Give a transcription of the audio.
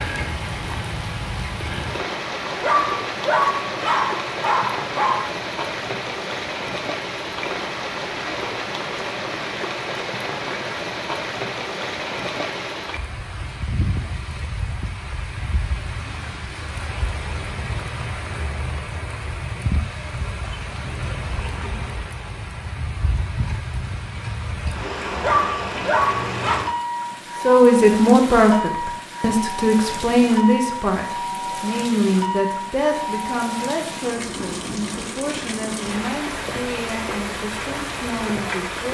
So is it more perfect just to explain this part, namely that death becomes less hurtful in proportion as the mind's area and distinct knowledge is